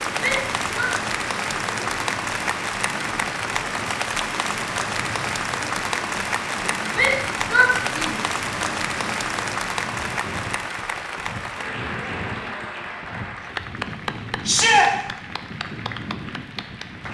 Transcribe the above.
(no speech)